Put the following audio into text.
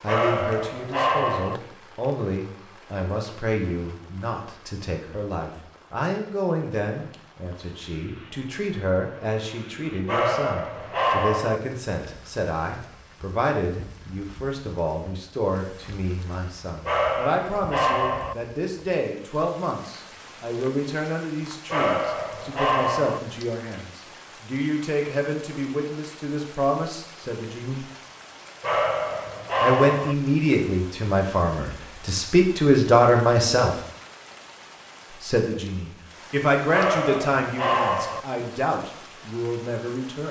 I leave her to your disposal. Only I must pray you not to take her life." "I am going, then," answered she, "to treat her as she treated your son." "To this I consent," said I, "provided you first of all restore to me my son." "But I promise you that this day 12 months I will return under these trees to put myself into your hands." "Do you take heaven to be witness to this promise?" said the genie. I went immediately to my farmer to speak to his daughter myself. Said the genie, "If I grant you the time you ask, I doubt you will never return."